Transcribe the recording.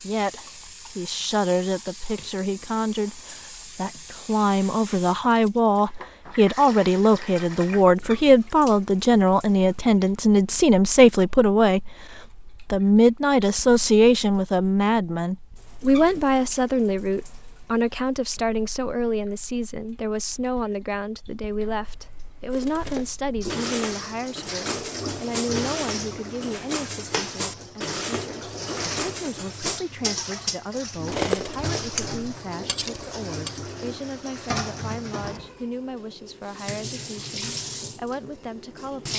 Yet he shuddered at the picture he conjured. That climb over the high wall! He had already located the ward, for he had followed the General and the attendants and had seen him safely put away. The midnight association with a madman. We went by a southerly route. On account of starting so early in the season, there was snow on the ground the day we left. It was not then studied even in the higher school, and I knew no one who could give me any assistance in it as a teacher. Prisoners were quickly transferred to the other boat, and the pirate with the green sash took the oars. Vision of my friends at Pine Lodge, who knew my wishes for a higher education, I went with them to call upon